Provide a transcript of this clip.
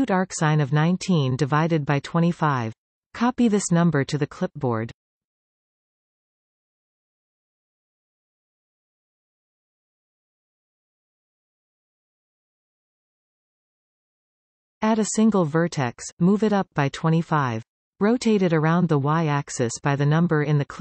arcsine of 19 divided by 25. Copy this number to the clipboard. Add a single vertex, move it up by 25. Rotate it around the y-axis by the number in the